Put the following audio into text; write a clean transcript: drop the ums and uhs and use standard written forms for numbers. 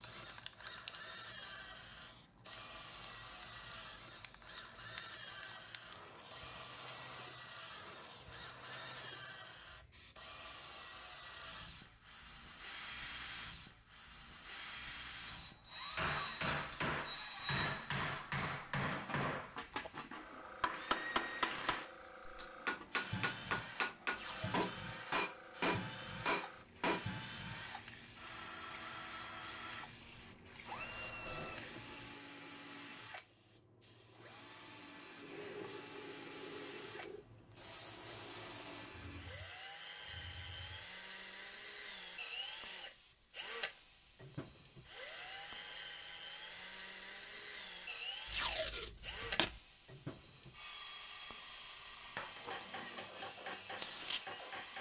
(no speech)